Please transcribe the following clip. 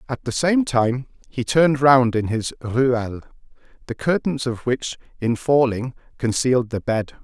At the same time, he turned round in his ruelle, the curtains of which, in falling, concealed the bed.